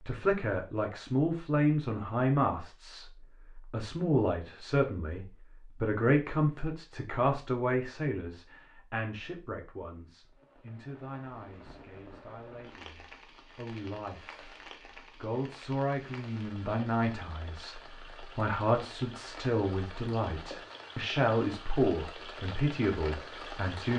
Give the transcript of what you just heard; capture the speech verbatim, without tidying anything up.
to flicker like small flames on high masts, a small light certainly, but a great comfort to cast-away sailors and shipwrecked ones. Into thine eyes gazed I lately, O life, gold saw I gleam in thy night eyes, my heart stood still with delight. A shell is poor and pitiable, and too